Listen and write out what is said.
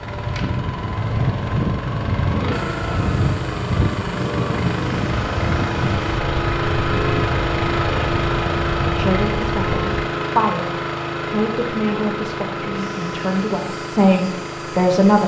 Sheridan shouted, "Fire!" held the commander of the squadron, and turned away, saying, "There's another."